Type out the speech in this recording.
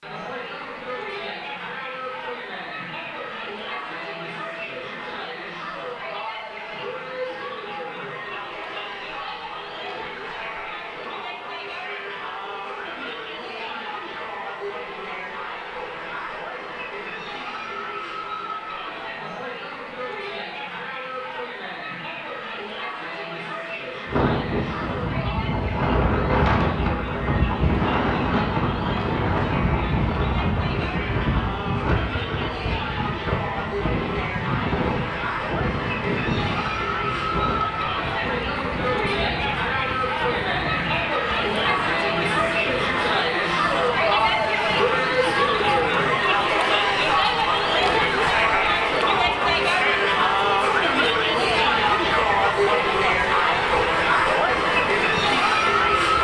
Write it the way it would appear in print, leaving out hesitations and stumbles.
(no speech)